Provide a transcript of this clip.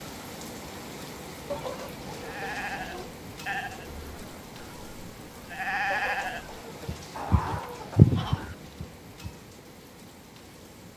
(no speech)